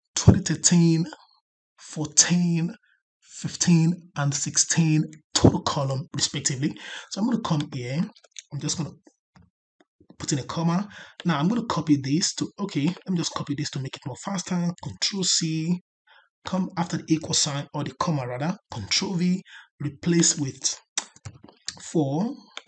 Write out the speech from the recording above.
2013, 14, 15, and 16 total column respectively. So I'm going to come here. I'm just going to put in a comma. Now I'm going to copy this to, okay, let me just copy this to make it more faster. Control C, come after the equal sign or the comma rather, Control V, replace with 4,